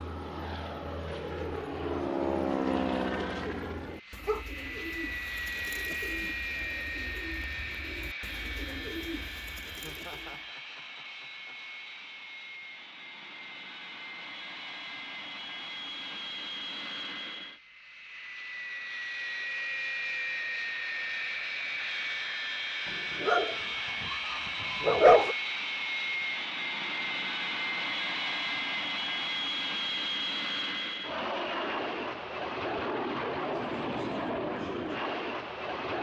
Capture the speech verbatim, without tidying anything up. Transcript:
(no speech)